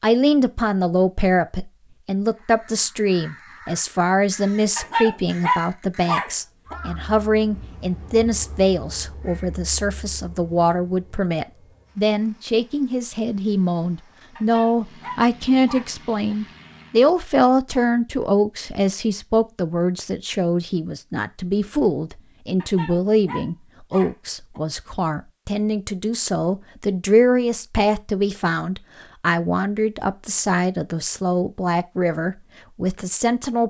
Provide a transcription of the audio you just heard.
I leaned upon the low parapet and looked up the stream as far as the mist creeping about the banks and hovering in thinnest veils over the surface of the water would permit. Then, shaking his head, he moaned, "No, I can't explain." The old fellow turned to Oakes as he spoke the words that showed he was not to be fooled into believing Oakes was Carne. Intending to do so, the dreariest path to be found, I wandered up the side of the slow black river, with the sentinel